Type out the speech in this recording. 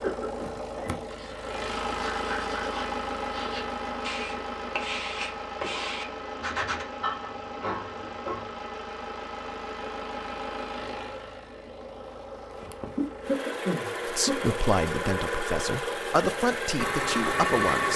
"So," replied the dental professor, "are the front teeth the two upper ones.